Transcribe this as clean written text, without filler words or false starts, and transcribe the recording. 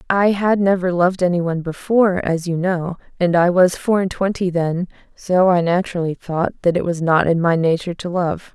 I had never loved anyone before, as you know, and I was 24 then, so I naturally thought that it was not in my nature to love.